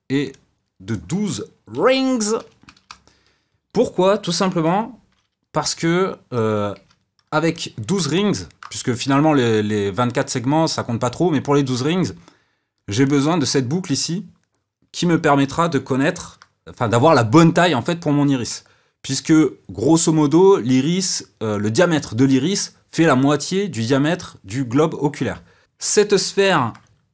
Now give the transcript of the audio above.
et de 12 rings. Pourquoi? Tout simplement parce que avec 12 rings, puisque finalement les 24 segments, ça compte pas trop, mais pour les 12 rings, j'ai besoin de cette boucle ici qui me permettra de connaître, enfin d'avoir la bonne taille en fait pour mon iris. Puisque grosso modo, l'iris, le diamètre de l'iris fait la moitié du diamètre du globe oculaire. Cette sphère